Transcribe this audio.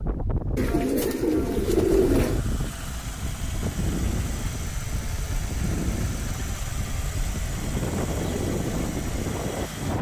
(no speech)